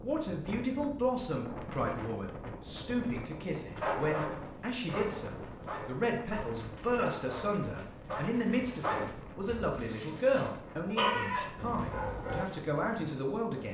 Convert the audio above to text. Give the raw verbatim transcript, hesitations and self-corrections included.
"What a beautiful blossom!" cried the woman, stooping to kiss it, when, as she did so, the red petals burst asunder, and in the midst of them was a lovely little girl, only an inch high, who'd have to go out into the world again